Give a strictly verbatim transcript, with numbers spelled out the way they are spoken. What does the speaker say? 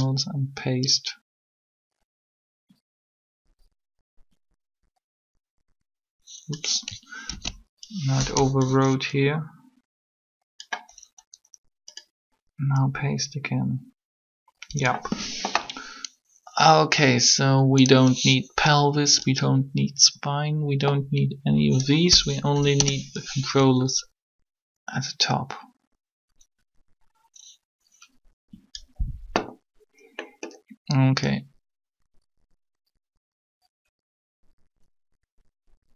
and paste. Oops, now it overwrote here. Now paste again. Yep. Okay, so we don't need pelvis, we don't need spine, we don't need any of these, we only need the controllers at the top. Okay.